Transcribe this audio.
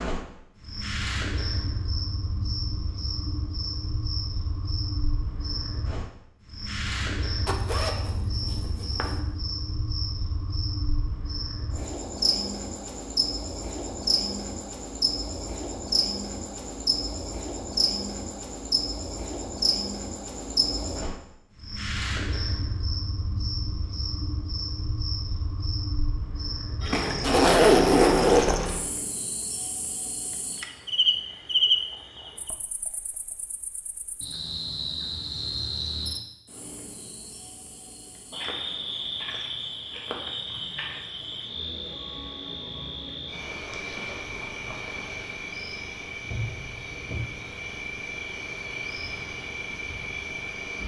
(no speech)